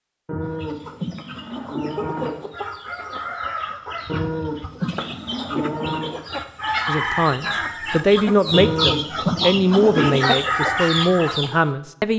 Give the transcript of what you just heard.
Of time, but they do not make them any more than they make the stone malls and hammers.